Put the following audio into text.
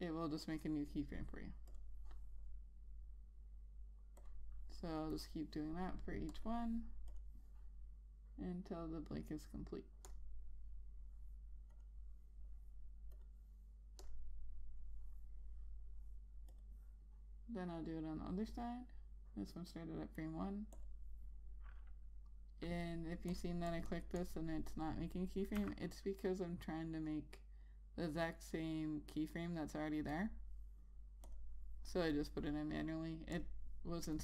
it will just make a new keyframe for you. So I'll just keep doing that for each one until the blink is complete. Then I'll do it on the other side. This one started at frame 1. And if you've seen that I clicked this and it's not making a keyframe, it's because I'm trying to make the exact same keyframe that's already there. So I just put it in manually. It wasn't